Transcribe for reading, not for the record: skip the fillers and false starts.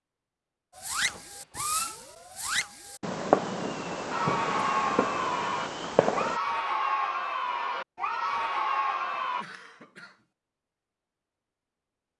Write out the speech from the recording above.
(no speech)